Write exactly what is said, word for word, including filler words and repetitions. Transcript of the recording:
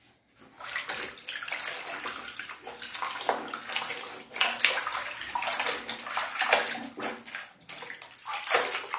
(no speech)